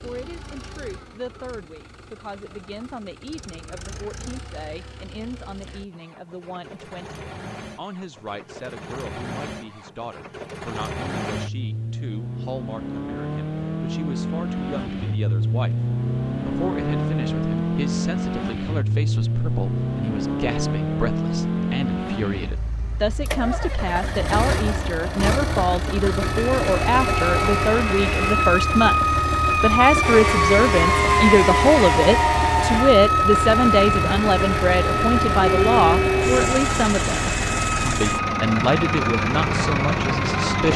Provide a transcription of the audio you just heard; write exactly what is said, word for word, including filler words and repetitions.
For it is in truth the third week, because it begins on the evening of the fourteenth day and ends on the evening of the one and twentieth. On his right sat a girl who might be his daughter, for not only was she, too, hallmarked American, but she was far too young to be the other's wife. Before it had finished with him, his sensitively colored face was purple, and he was gasping, breathless, and infuriated. Thus it comes to pass that our Easter never falls either before or after the third week of the first month, but has for its observance either the whole of it, to wit, the seven days of unleavened bread appointed by the law, or at least some of them. And lighted it with not so much as a suspicion